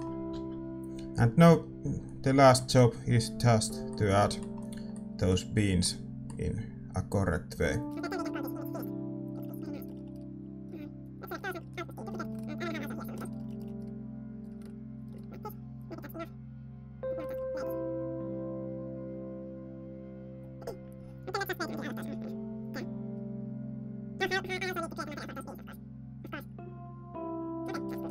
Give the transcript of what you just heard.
And now the last job is just to add those beans in a correct way.